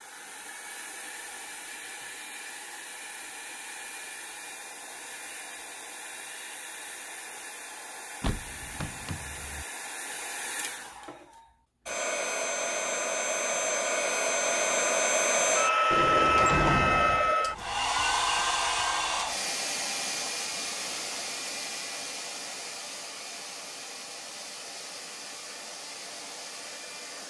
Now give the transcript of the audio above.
(no speech)